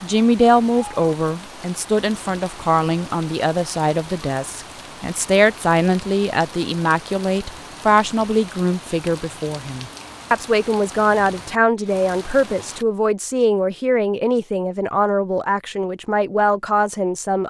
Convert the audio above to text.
Jimmie Dale moved over and stood in front of Carling on the other side of the desk and stared silently at the immaculate, fashionably groomed figure before him. Perhaps Wakem was gone out of town today on purpose to avoid seeing or hearing anything of an honorable action which might well cause him some